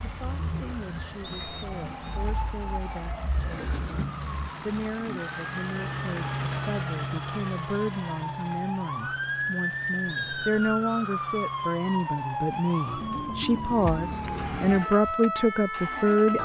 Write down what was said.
The thoughts from which she recoiled forced their way back to her mind. The narrative of the nursemaid's discovery became a burden on her memory once more. "They're no longer fit for anybody but me." She paused and abruptly took up the third